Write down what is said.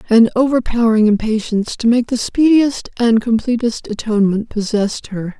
an overpowering impatience to make the speediest and completest atonement possessed her.